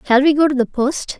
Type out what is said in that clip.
Shall we go to the post?